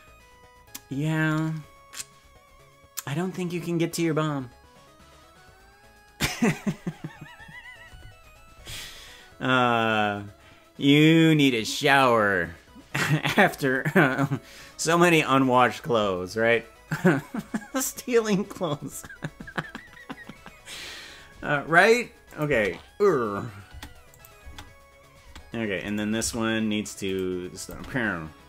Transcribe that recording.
Yeah. I don't think you can get to your bomb. You need a shower after so many unwashed clothes, right? Stealing clothes. Right? Okay. Okay, and then this one needs to stop.